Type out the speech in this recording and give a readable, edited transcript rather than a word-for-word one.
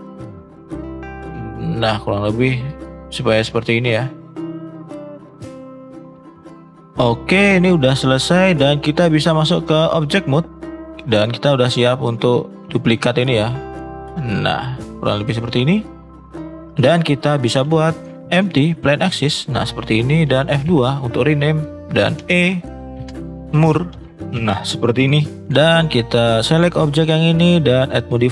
Nah, kurang lebih supaya seperti ini ya. Oke, ini udah selesai dan kita bisa masuk ke object mode. Dan kita udah siap untuk duplikat ini ya. Nah, kurang lebih seperti ini. Dan kita bisa buat empty plain axis. Nah, seperti ini. Dan F2 untuk rename. Dan E mur. Nah, seperti ini. Dan kita select objek yang ini dan add modifier.